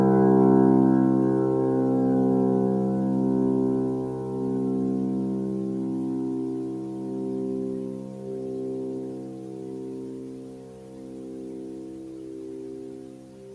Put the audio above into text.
(no speech)